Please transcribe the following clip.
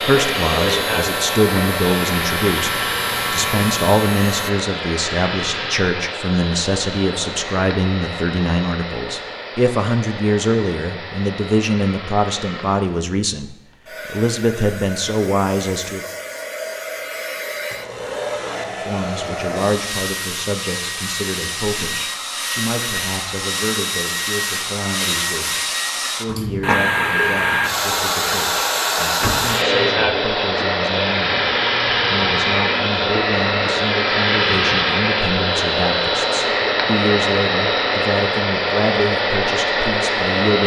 First clause, as it stood when the bill was introduced, dispensed all the ministers of the established church from the necessity of subscribing the 39 Articles. If 100 years earlier, when the division in the Protestant body was recent, Elizabeth had been so wise as to forms which a large part of her subjects considered as popish, she might perhaps have averted those fearful calamities which, 40 years after her death, afflicted the church, and there was not in the whole realm a single congregation of Independents or Baptists. 2 years later, the Vatican would gladly have purchased peace by yielding